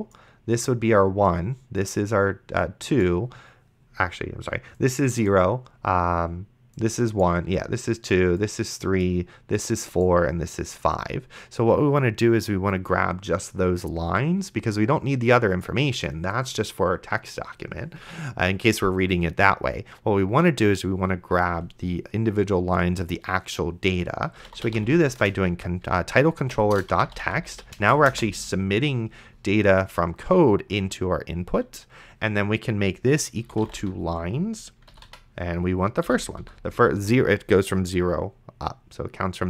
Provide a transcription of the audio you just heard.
This would be our 1. This is our 2. Actually, I'm sorry. This is 0. This is 1. Yeah, this is 2. This is 3. This is 4. And this is 5. So what we want to do is we want to grab just those lines because we don't need the other information. That's just for our text document in case we're reading it that way. What we want to do is we want to grab the individual lines of the actual data. So we can do this by doing title controller.text. Now we're actually submitting data from code into our input. And then we can make this equal to lines. And we want the first one. The first 0, it goes from 0 up. So it counts from